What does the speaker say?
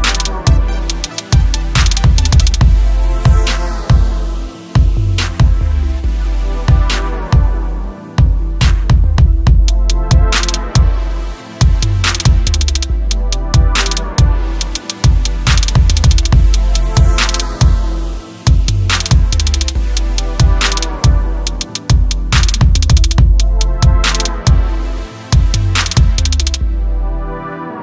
(no speech)